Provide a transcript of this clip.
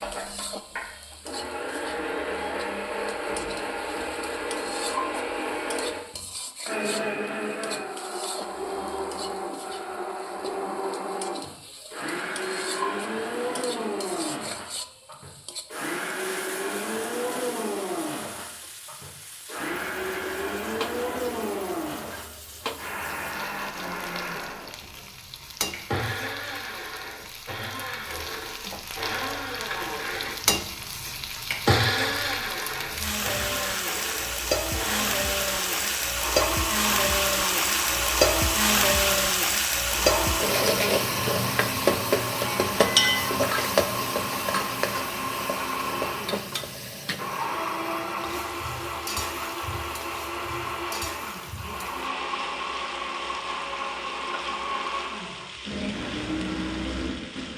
(no speech)